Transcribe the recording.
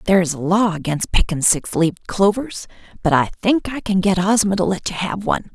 There's a law against picking 6-leaved clovers, but I think I can get Ozma to let you have one.